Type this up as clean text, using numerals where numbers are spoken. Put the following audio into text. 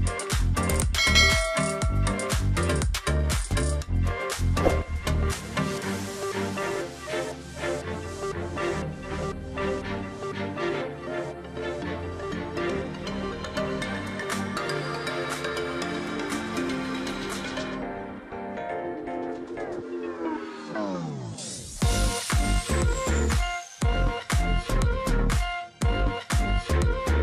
(no speech)